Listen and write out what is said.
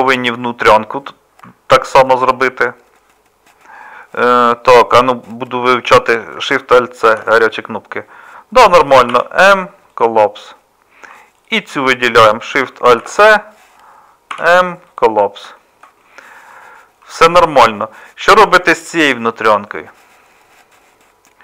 Повинні внутрянку так само зробити. Так, а ну буду вивчати Shift-Alt-C, гарячі кнопки. Да, нормально. M, Collapse. І цю виділяємо. Shift-Alt-C, M, Collapse. Все нормально. Що робити з цією внутрянкою?